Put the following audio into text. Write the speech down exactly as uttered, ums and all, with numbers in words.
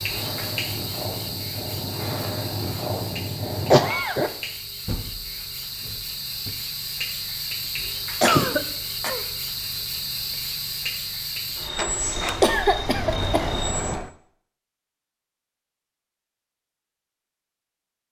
(no speech)